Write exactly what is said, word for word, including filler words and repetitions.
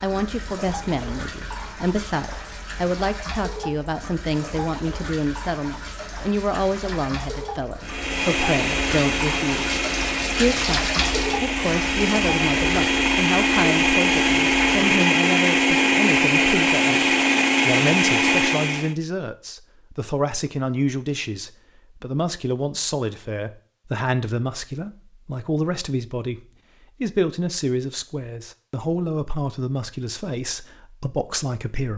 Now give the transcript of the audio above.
I want you for best man, maybe. And besides, I would like to talk to you about some things they want me to do in the settlements, and you were always a long-headed fellow, so pray, don't refuse. Dear Child, of course, you have it in my good luck, and how kind, forgiving, from whom I never expect anything please at all. The Alimentive specialises in desserts, the thoracic in unusual dishes, but the muscular wants solid fare. The hand of the muscular, like all the rest of his body, is built in a series of squares. The whole lower part of the muscular's face, a box-like appearance.